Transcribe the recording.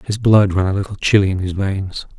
His blood ran a little chilly in his veins.